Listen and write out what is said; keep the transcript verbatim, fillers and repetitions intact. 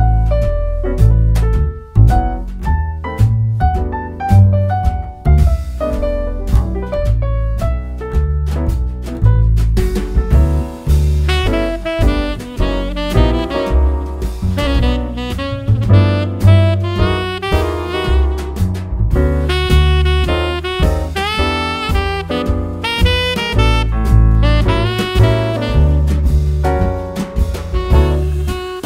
(no speech)